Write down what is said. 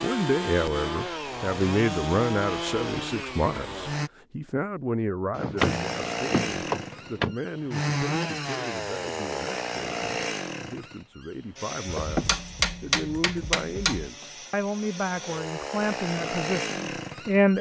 One day, however, having made the run out of 76 miles, he found when he arrived at his destination that the man who was supposed to carry the bag a distance of 85 miles had been wounded by Indians. I only backward and clamped in that position. And